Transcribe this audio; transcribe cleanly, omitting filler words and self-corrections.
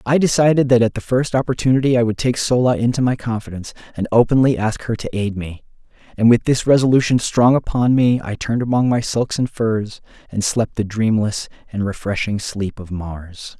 I decided that at the first opportunity I would take Sola into my confidence and openly ask her to aid me. And with this resolution strong upon me, I turned among my silks and furs and slept the dreamless and refreshing sleep of Mars.